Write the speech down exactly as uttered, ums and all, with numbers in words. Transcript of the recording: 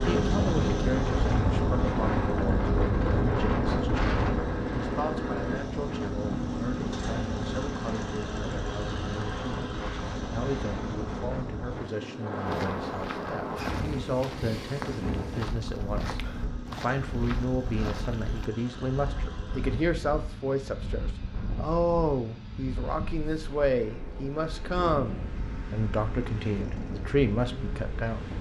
He is not only characters in each part of Monica Ward, but James' channel is caused by a natural channel learning from several cottages and other houses in the field. Allie Dunn would fall into her possession when Dunn's house left. He resolved to attend to the business at once, a fine for renewal being a son that he could easily muster. He could hear South's voice upstairs. "Oh, he's rocking this way. He must come." And the doctor continued, "The tree must be cut down."